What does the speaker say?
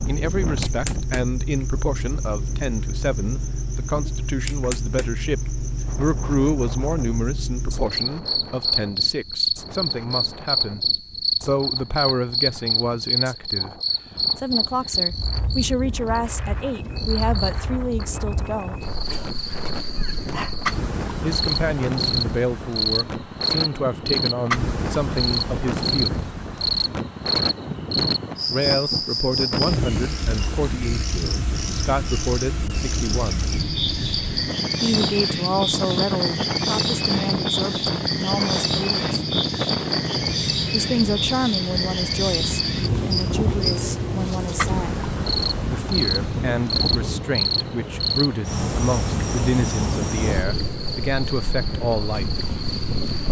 In every respect, and in proportion of 10 to 7, the Constitution was the better ship. Her crew was more numerous in proportion of 10 to 6. Something must happen, though the power of guessing was inactive. 7 o'clock, sir. We shall reach Arras at 8. We have but 3 leagues still to go. His companions in the baleful work seemed to have taken on something of his feeling. Rail reported 148 killed. Scott reported 61. He who gave to all so readily thought this demand exorbitant and almost odious. These things are charming when one is joyous, and lugubrious when one is sad. The fear and restraint which brooded amongst the denizens of the air began to affect all life.